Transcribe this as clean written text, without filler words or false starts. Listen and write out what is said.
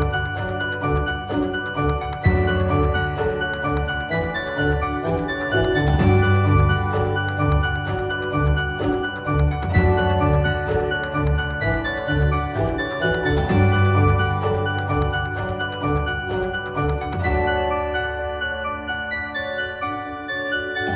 (no speech)